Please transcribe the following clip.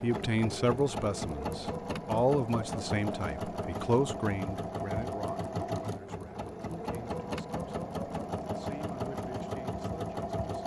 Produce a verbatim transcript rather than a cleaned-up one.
He obtained several specimens, all of much the same type, a close-grained granite rock which weathers rapidly.